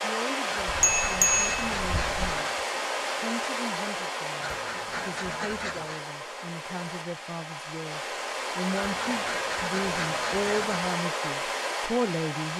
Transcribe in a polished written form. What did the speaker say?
Hunters and hunted them, because they hated Oliver on account of their father's will, and wanted to do him all the harm he could. Poor lady,